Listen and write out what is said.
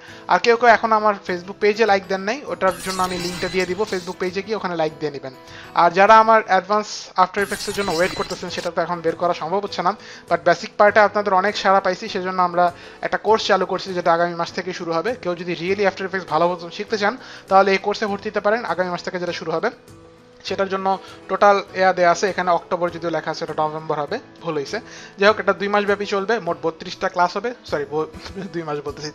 আর কেউ কেউ এখন আমার ফেসবুক পেজে লাইক দেন নাই, ওটার জন্য আমি লিঙ্কটা দিয়ে দিব, ফেসবুক পেজে গিয়ে ওখানে লাইক দিয়ে নেবেন। আর যারা আমার অ্যাডভান্স আফটার ইফেক্টসের জন্য ওয়েট করতেছেন, সেটা তো এখন বের করা সম্ভব হচ্ছে না, বাট বেসিক পার্টে আপনাদের অনেক সাড়া পাইছি, সেজন্য আমরা একটা কোর্স চালু করছি যেটা আগামী মাস থেকে শুরু হবে। কেউ যদি রিয়েলি আফটার ইফেক্টস ভালো শিখতে চান তাহলে এই কোর্সে ভর্তি হতে পারেন, আগামী মাস থেকে যেটা শুরু হবে। সেটার জন্য টোটাল দেয়া আছে, এখানে অক্টোবর যদিও লেখা আছে, এটা নভেম্বর হবে, ভুল হয়েছে। যাই হোক, এটা 2 মাস ব্যাপী চলবে, মোট 32টা ক্লাস হবে, সরি 2 মাস বলতেছি,